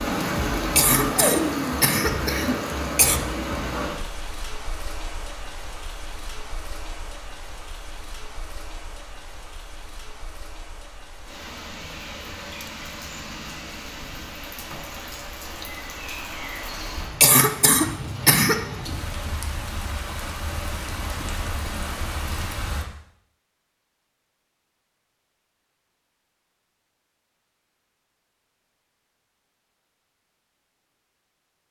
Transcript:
(no speech)